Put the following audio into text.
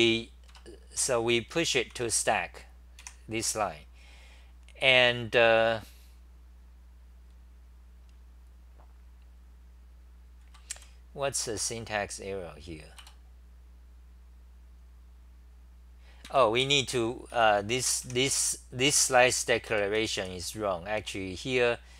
we push it to stack this line, and what's the syntax error here? Oh, we need to this slice declaration is wrong. Actually here